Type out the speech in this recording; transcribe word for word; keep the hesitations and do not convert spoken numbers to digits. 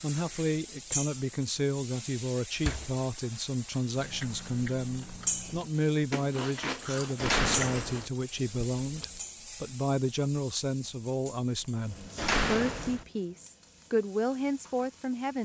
Unhappily, it cannot be concealed that he bore a chief part in some transactions condemned, not merely by the rigid code of the society to which he belonged, but by the general sense of all honest men. Earth see peace, goodwill henceforth from heaven